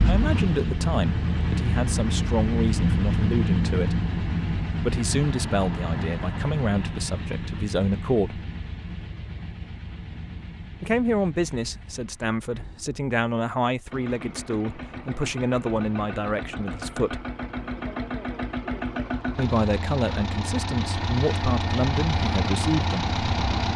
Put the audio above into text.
I imagined at the time that he had some strong reason for not alluding to it, but he soon dispelled the idea by coming round to the subject of his own accord. "I came here on business," said Stamford, sitting down on a high three-legged stool and pushing another one in my direction with his foot. "Me by their colour and consistence, from what part of London he had received them."